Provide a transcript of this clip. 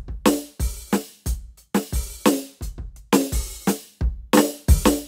(no speech)